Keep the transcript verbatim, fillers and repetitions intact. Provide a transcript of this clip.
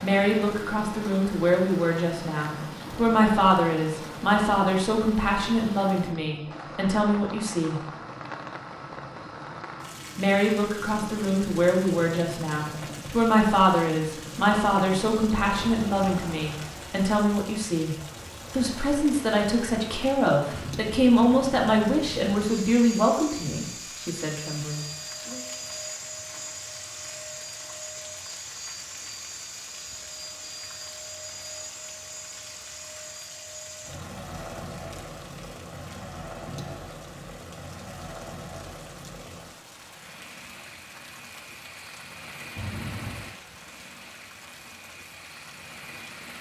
Mary looked across the room to where we were just now, where my father is, my father so compassionate and loving to me, and tell me what you see. Mary looked across the room to where we were just now, where my father is, my father so compassionate and loving to me, and tell me what you see. Those presents that I took such care of, that came almost at my wish and were so dearly welcome to me, she said, trembling.